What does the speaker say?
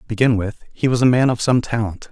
begin with, he was a man of some talent.